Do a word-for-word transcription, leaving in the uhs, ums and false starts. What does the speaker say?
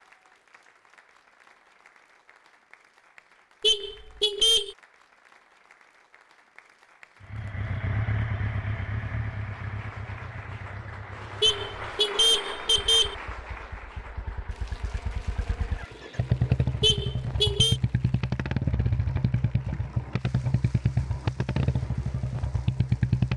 (no speech)